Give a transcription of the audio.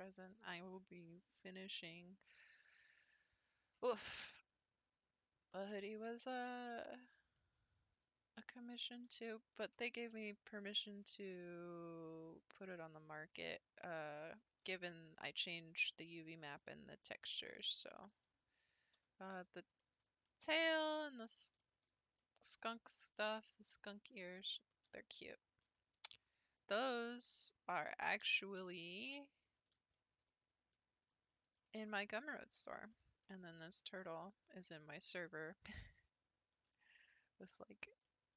present, I will be finishing. Oof. The hoodie was a commission too, but they gave me permission to put it on the market, given I changed the UV map and the textures. So the tail and the skunk stuff, the skunk ears, they're cute. Those are actually in my Gumroad store. And then this turtle is in my server with like